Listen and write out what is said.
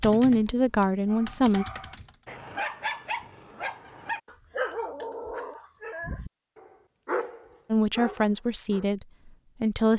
stolen into the garden when summoned. In which our friends were seated until a